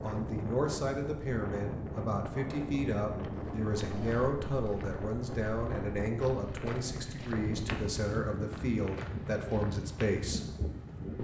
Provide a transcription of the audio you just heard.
On the north side of the pyramid, about 50 feet up, there is a narrow tunnel that runs down at an angle of 26 degrees to the center of the field that forms its base.